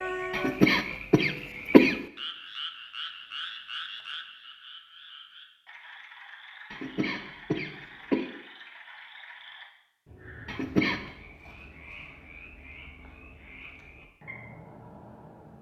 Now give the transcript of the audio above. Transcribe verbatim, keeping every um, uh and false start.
(no speech)